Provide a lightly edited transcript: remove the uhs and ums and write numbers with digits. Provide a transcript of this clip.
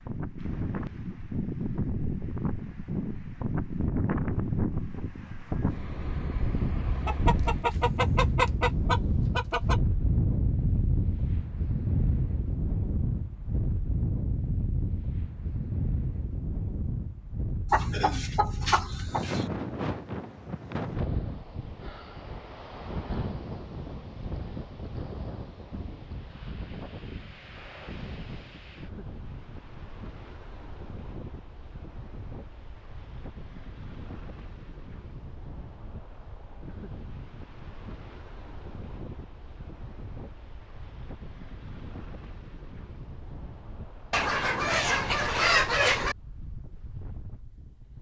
(no speech)